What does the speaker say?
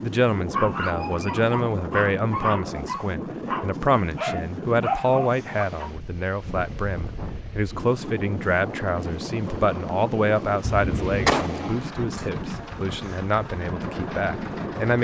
The gentleman spoken of was a gentleman with a very unpromising squint, and a prominent chin, who had a tall white hat on with a narrow flat brim, and whose close-fitting drab trousers seemed to button all the way up outside his legs from his boots to his hips. Lucian had not been able to keep back, and I made